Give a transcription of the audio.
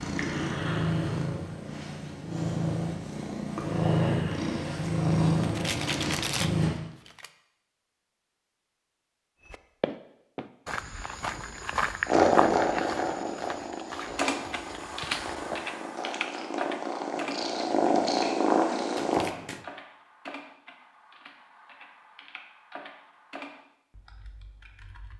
(no speech)